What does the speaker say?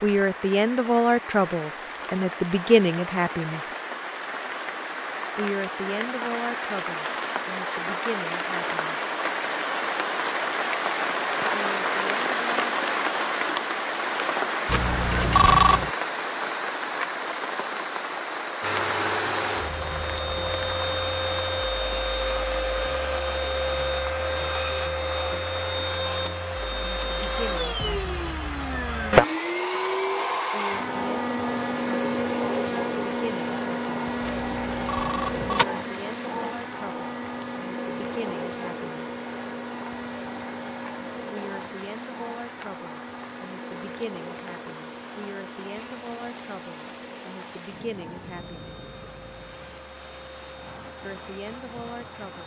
We are at the end of all our troubles and at the beginning of happiness. We are at the end of all our troubles and at the beginning of happiness. We are at the end of all our troubles and at the beginning of happiness. We are at the end of all our troubles and at the beginning of happiness. We're at the end of all our troubles.